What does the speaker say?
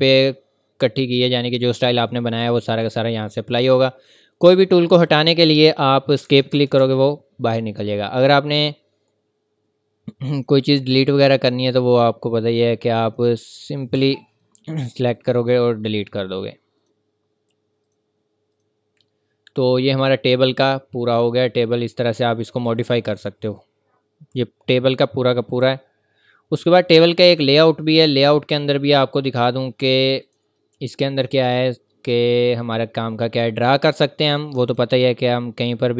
पे इकट्ठी की है, यानी कि जो स्टाइल आपने बनाया है वो सारा का सारा यहाँ से अप्लाई होगा। कोई भी टूल को हटाने के लिए आप एस्केप क्लिक करोगे वो बाहर निकल जाएगा। अगर आपने कोई चीज़ डिलीट वगैरह करनी है तो वो आपको पता ही है कि आप सिंपली सेलेक्ट करोगे और डिलीट कर दोगे। तो ये हमारा टेबल का पूरा हो गया। टेबल इस तरह से आप इसको मॉडिफाई कर सकते हो। ये टेबल का पूरा है। उसके बाद टेबल का एक लेआउट भी है। लेआउट के अंदर भी आपको दिखा दूं कि इसके अंदर क्या है कि हमारा काम का क्या है। ड्रा कर सकते हैं हम, वो तो पता ही है कि हम कहीं पर